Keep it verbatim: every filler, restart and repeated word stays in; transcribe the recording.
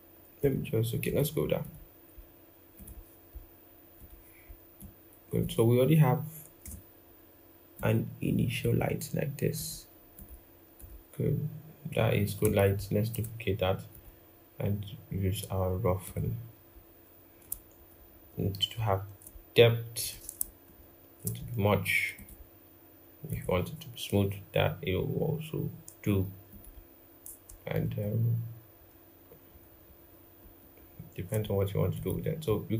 Let me just, okay, let's go down. Good. So we already have an initial light like this. Good. That is good light. Let's duplicate that and use our roughen and to have depth to be much. If you want it to be smooth, that it will also do. And um, depends on what you want to do with that. So you